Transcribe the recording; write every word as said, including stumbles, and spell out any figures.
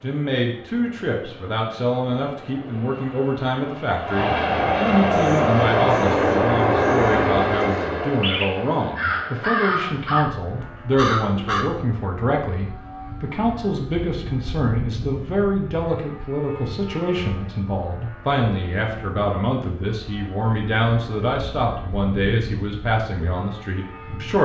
Jim made two trips without selling enough to keep from working overtime at the factory, and he came into my office with a long story about how he was doing it all wrong. The Federation Council, they're the ones we're working for directly, the Council's biggest concern is the very delicate political situation that's involved. Finally, after about a month of this, he wore me down so that I stopped him one day as he was passing me on the street. Sure,